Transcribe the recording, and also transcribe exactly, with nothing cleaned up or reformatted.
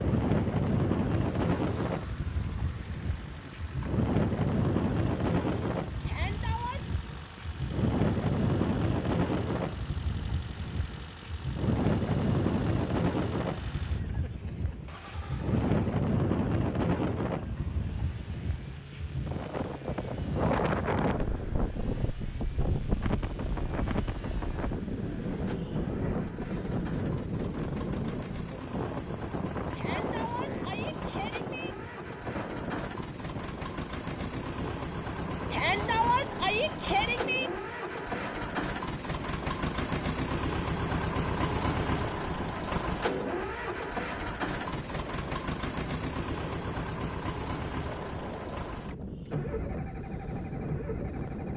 (no speech)